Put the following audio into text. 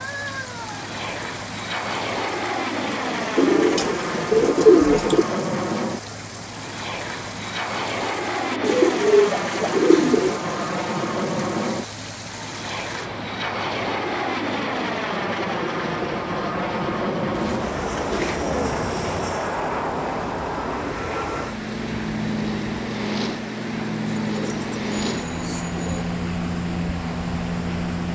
(no speech)